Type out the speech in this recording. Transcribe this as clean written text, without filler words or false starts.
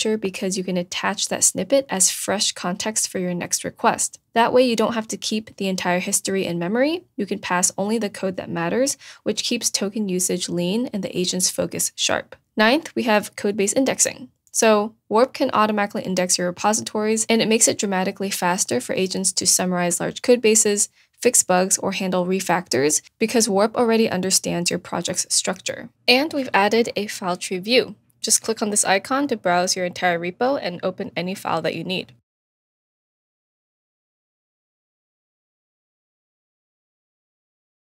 because you can attach that snippet as fresh context for your next request. That way you don't have to keep the entire history in memory. You can pass only the code that matters, which keeps token usage lean and the agent's focus sharp. 9th, we have code-based indexing. So Warp can automatically index your repositories, and it makes it dramatically faster for agents to summarize large code bases, fix bugs, or handle refactors because Warp already understands your project's structure. And we've added a file tree view. Just click on this icon to browse your entire repo and open any file that you need.